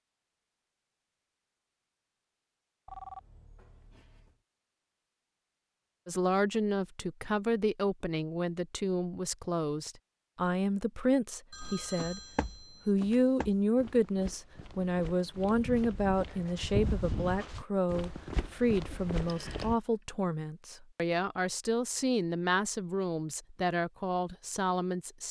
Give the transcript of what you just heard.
Was large enough to cover the opening when the tomb was closed. "I am the prince," he said, "who you, in your goodness, when I was wandering about in the shape of a black crow, freed from the most awful torments." Are still seen the massive rooms that are called Solomon's